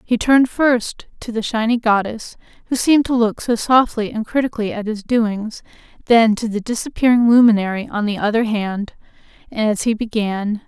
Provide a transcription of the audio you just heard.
He turned first to the shiny goddess, who seemed to look so softly and critically at his doings, then to the disappearing luminary on the other hand, and as he began,